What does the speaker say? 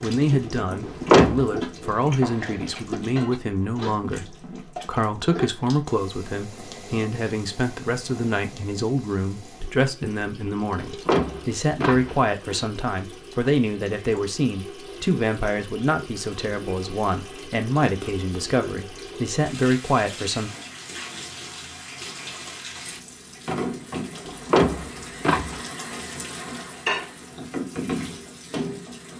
When they had done, and Lilith, for all his entreaties, would remain with him no longer, Carl took his former clothes with him, and, having spent the rest of the night in his old room, dressed in them in the morning. They sat very quiet for some time, for they knew that if they were seen, 2 vampires would not be so terrible as 1, and might occasion discovery. They sat very quiet for some